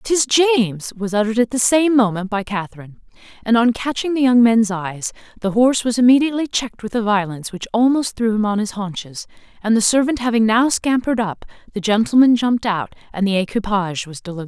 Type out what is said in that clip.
"'Tis James!" was uttered at the same moment by Catherine, and on catching the young men's eyes, the horse was immediately checked with a violence which almost threw him on his haunches, and the servant having now scampered up, the gentleman jumped out, and the equipage was delivered.